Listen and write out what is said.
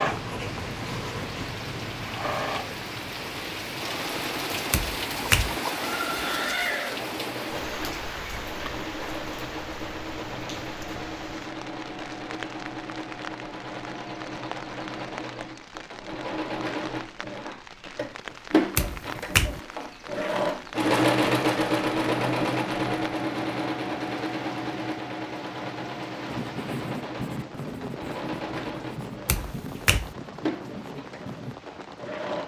(no speech)